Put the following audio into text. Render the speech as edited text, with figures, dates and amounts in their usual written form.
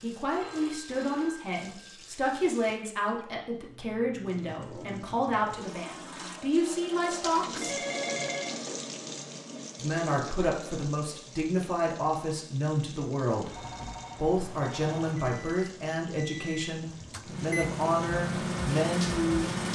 He quietly stood on his head, stuck his legs out at the carriage window, and called out to the band, "Do you see my stocks?" Men are put up for the most dignified office known to the world. Both are gentlemen by birth and education, men of honor, men who